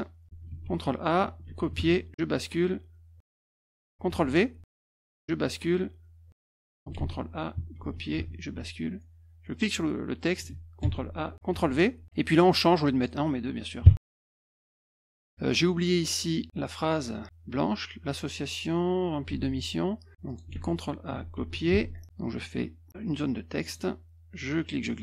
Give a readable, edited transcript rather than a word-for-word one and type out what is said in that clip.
CTRL A, copier, je bascule, CTRL V, je bascule, CTRL A, copier, je bascule, je clique sur le texte, CTRL A, CTRL V, et puis là on change, au lieu de mettre 1, on met 2 bien sûr. J'ai oublié ici la phrase blanche, l'association remplie de missions, donc CTRL A, copier, donc je fais une zone de texte, je clique,